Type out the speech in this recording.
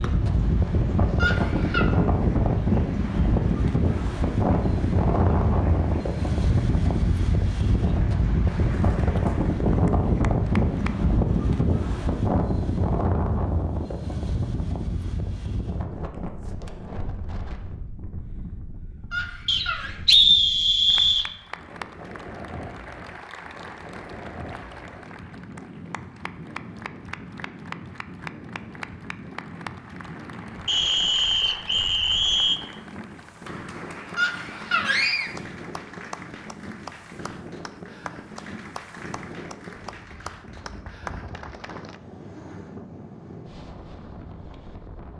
(no speech)